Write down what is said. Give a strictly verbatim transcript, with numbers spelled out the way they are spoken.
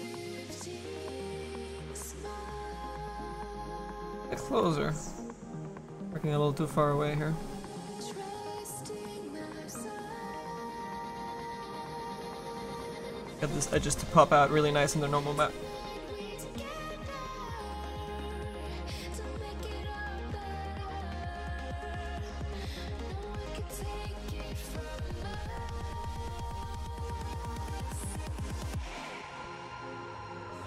Get closer. Working a little too far away here. Get these edges to pop out really nice in the normal map.